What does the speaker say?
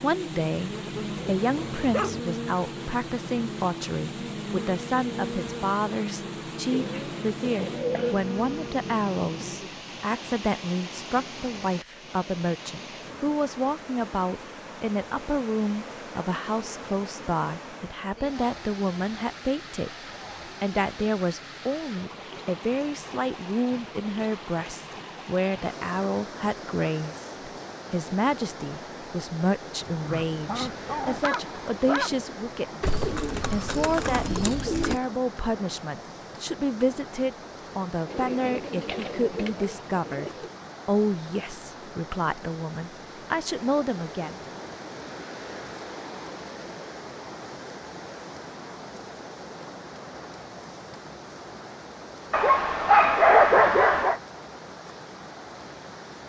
One day a young prince was out practicing archery with the son of his father's chief vizier, when one of the arrows accidentally struck the wife of a merchant, who was walking about in an upper room of a house close by. It happened that the woman had fainted, and that there was only a very slight wound in her breast where the arrow had grazed. His Majesty was much enraged at such audacious wickedness, and swore that most terrible punishment should be visited on the offender if he could be discovered. "Oh yes," replied the woman, "I should know them again."